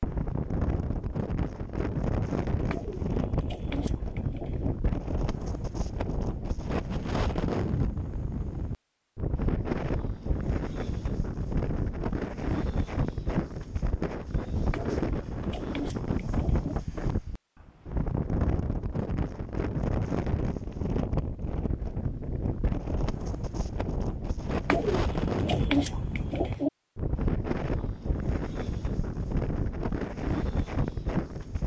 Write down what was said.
(no speech)